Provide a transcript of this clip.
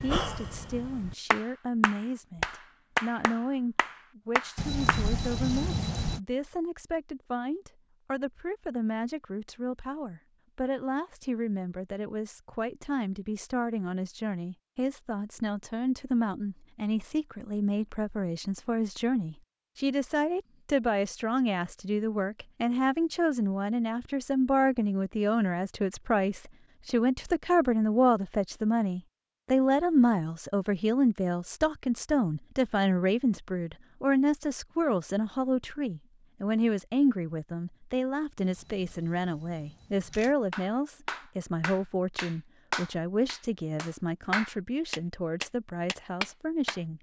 He stood still in sheer amazement, not knowing which to rejoice over most, this unexpected find, or the proof of the magic root's real power. But at last he remembered that it was quite time to be starting on his journey. His thoughts now turned to the mountain, and he secretly made preparations for his journey. He decided to buy a strong ass to do the work, and having chosen one, and after some bargaining with the owner as to its price, she went to the cupboard in the wall to fetch the money. They led him miles over hill and vale, stock and stone, to find a raven's brood or a nest of squirrels in a hollow tree, and when he was angry with them they laughed in his face and ran away. "This barrel of nails is my whole fortune, which I wish to give as my contribution towards the bride's house furnishing,"